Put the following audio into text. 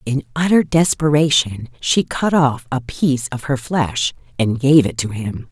In utter desperation, she cut off a piece of her flesh and gave it to him.